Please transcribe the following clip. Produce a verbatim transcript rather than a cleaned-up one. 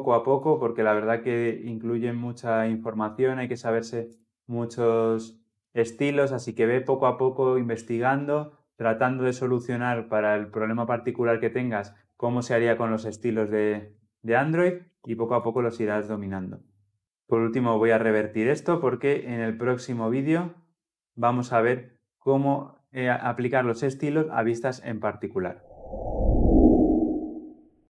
poco a poco, porque la verdad que incluyen mucha información, hay que saberse muchos estilos, así que ve poco a poco investigando, tratando de solucionar para el problema particular que tengas cómo se haría con los estilos de, de Android y poco a poco los irás dominando. Por último voy a revertir esto porque en el próximo vídeo vamos a ver cómo eh, aplicar los estilos a vistas en particular.